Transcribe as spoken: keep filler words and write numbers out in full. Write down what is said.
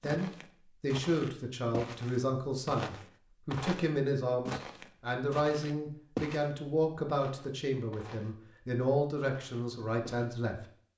Then they showed the child to his uncle Salih, who took him in his arms, and arising began to walk about the chamber with him in all directions right and left.